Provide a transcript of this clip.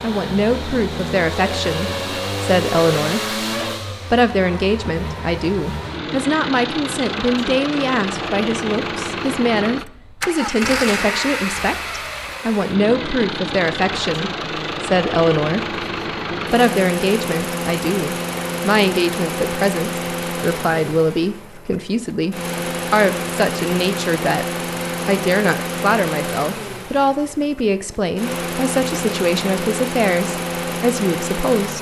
"I want no proof of their affection," said Elinor. "But of their engagement I do. Has not my consent been daily asked by his looks, his manner, his attentive and affectionate respect?" "I want no proof of their affection," said Elinor. "But of their engagement I do." "My engagements at present," replied Willoughby, confusedly, "are of such a nature that I dare not flatter myself." "But all this may be explained by such a situation of his affairs as you have supposed.